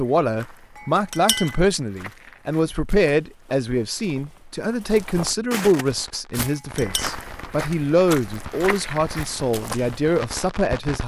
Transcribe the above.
The Walla Mark liked him personally and was prepared, as we have seen, to undertake considerable risks in his defense. But he loathed with all his heart and soul the idea of supper at his